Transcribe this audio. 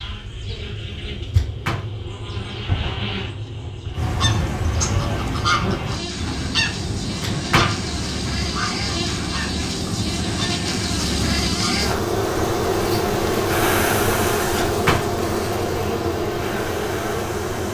(no speech)